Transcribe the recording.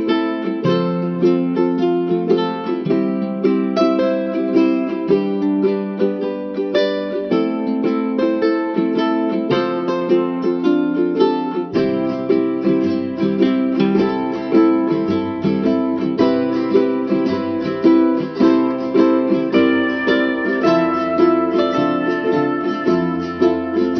(no speech)